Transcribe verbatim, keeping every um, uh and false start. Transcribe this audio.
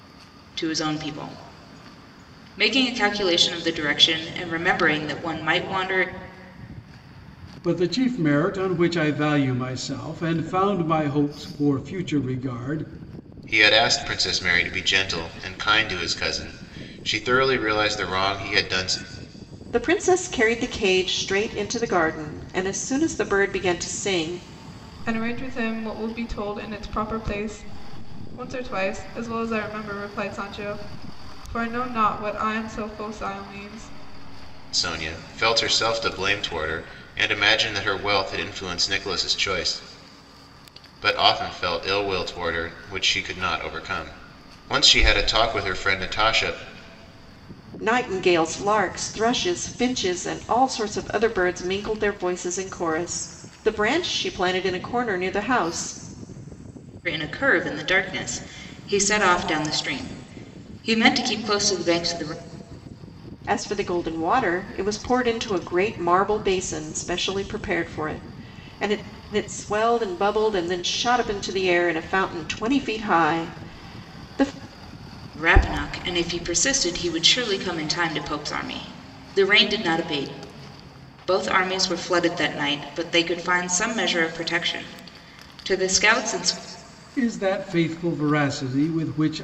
to his own people. Making a calculation of the direction and remembering that one might wander. But the chief merit on which I value myself and found my hopes for future regard. He had asked Princess Mary to be gentle and kind to his cousin. She thoroughly realized the wrong he had done. The princess carried the cage straight into the garden, and as soon as the bird began to sing, and arranged with him what would be told in its proper place, once or twice, as well as I remember, replied Sancho, for I know not what I am so facile means. Sonia felt herself to blame toward her, and imagined that her wealth had influenced Nicholas's choice, but often felt ill will toward her, which she could not overcome. Once she had a talk with her friend Natasha. Nightingales, larks, thrushes, finches, and all sorts of other birds mingled their voices in chorus. The branch she planted in a corner near the house. In a curve in the darkness, he set off down the stream. He meant to keep close to the banks of the river. As for the golden water, it was poured into a great marble basin specially prepared for it, and it, it swelled and bubbled and then shot up into the air in a fountain twenty feet high. The Rapinok, and if he persisted, he would surely come in time to Pope's army. The rain did not abate. Both armies were flooded that night, but they could find some measure of protection. To the scouts and... Is that faithful veracity with which